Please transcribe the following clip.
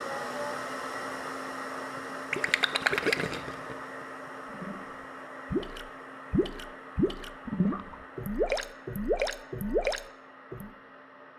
(no speech)